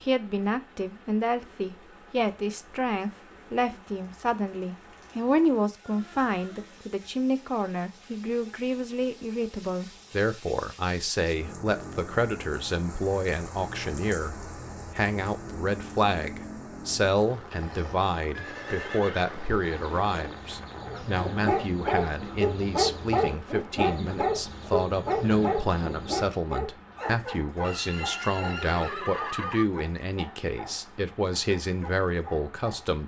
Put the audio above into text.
He had been active and healthy, yet his strength left him suddenly, and when he was confined to the chimney corner he grew grievously irritable. Therefore, I say, let the creditors employ an auctioneer, hang out the red flag, sell and divide before that period arrives. Now Matthew had, in these fleeting 15 minutes, thought up no plan of settlement. Matthew was in strong doubt what to do in any case. It was his invariable custom